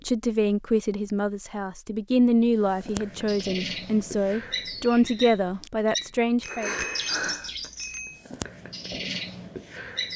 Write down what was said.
Chittaveen quitted his mother's house to begin the new life he had chosen, and so, drawn together by that strange fate...